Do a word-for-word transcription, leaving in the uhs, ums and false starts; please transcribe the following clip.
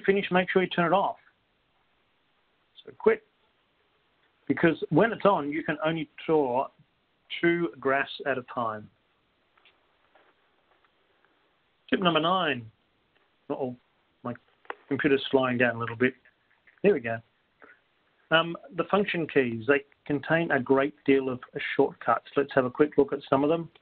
finish, make sure you turn it off. So quit. Because when it's on, you can only draw two graphs at a time. Tip number nine. Uh-oh, my computer's slowing down a little bit. There we go. Um, the function keys, they contain a great deal of shortcuts. Let's have a quick look at some of them.